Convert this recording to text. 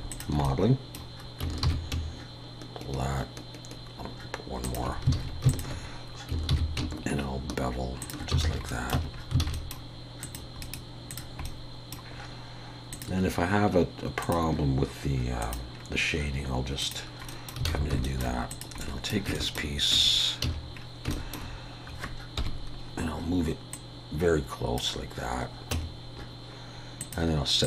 modeling. Pull that. I'll put one more. And I'll bevel just like that. And if I have a problem with the shading, I'll just come in and do that. And I'll take this piece and I'll move it very close like that. And then I'll set